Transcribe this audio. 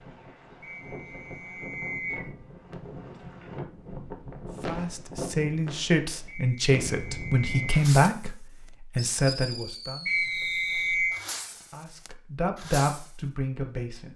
Fast sailing ships and chase it. When he came back and said that it was done, asked Dab Dab to bring a basin.